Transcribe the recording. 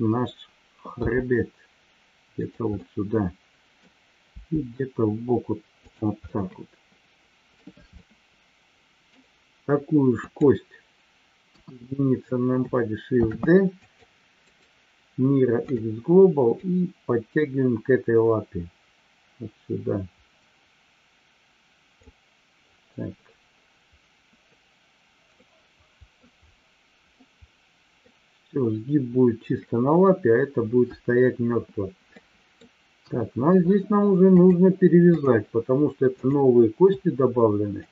наш хребет где-то вот сюда. И где-то в бок вот так вот. Такую же кость единица на нампаде Shift-D, Mira X Global и подтягиваем к этой лапе. Вот сюда. Так. Все, сгиб будет чисто на лапе, а это будет стоять мертво. Так, ну а здесь нам уже нужно перевязать, потому что это новые кости добавлены.